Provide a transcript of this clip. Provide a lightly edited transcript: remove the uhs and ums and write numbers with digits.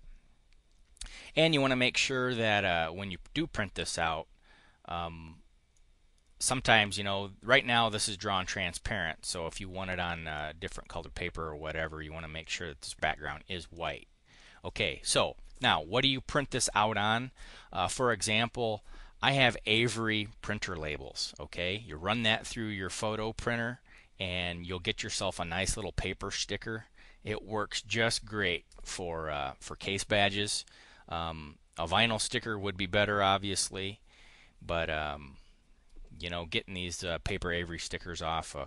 And you want to make sure that when you do print this out, sometimes, you know, right now this is drawn transparent, so if you want it on different colored paper or whatever, you want to make sure that this background is white. Okay, so now what do you print this out on? For example, I have Avery printer labels. Okay, you run that through your photo printer and you'll get yourself a nice little paper sticker. It works just great for case badges. A vinyl sticker would be better, obviously, but you know, getting these paper Avery stickers off